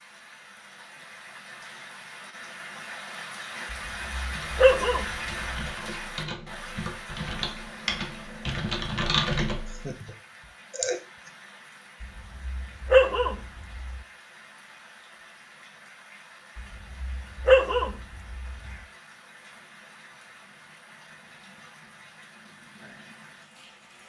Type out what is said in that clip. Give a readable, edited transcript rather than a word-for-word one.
(no speech)